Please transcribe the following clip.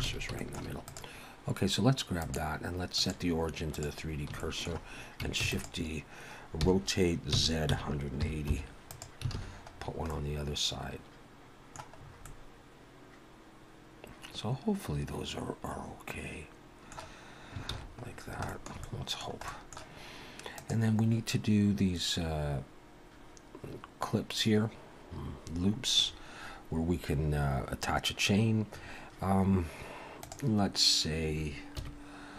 cursors right in the middle. Okay, so let's grab that and let's set the origin to the 3D cursor and Shift D, rotate Z 180. Put one on the other side. So hopefully those are okay. Like that. Let's hope. And then we need to do these clips here, loops, where we can attach a chain. Let's say